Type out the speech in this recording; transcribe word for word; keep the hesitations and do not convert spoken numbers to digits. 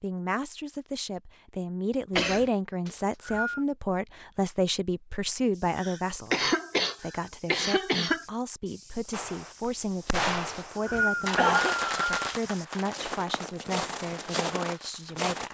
Being masters of the ship, they immediately weighed anchor and set sail from the port, lest they should be pursued by other vessels. They got to their ship and with all speed put to sea, forcing the prisoners before they let them go to procure them as much flesh as was necessary for their voyage to Jamaica.